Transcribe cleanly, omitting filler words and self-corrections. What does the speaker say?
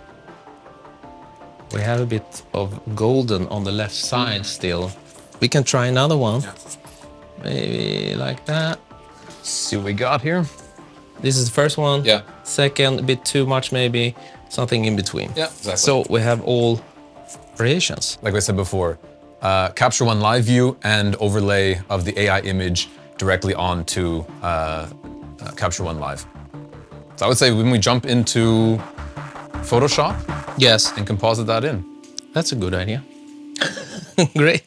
We have a bit of golden on the left side still. We can try another one. Yeah. Maybe like that. See what we got here. This is the first one. Yeah. Second, a bit too much maybe. Something in between. Yeah, exactly. So we have all variations. Like I said before, capture one live view and overlay of the AI image directly onto Capture One Live. So I would say when we jump into Photoshop, yes, and composite that in. That's a good idea. Great.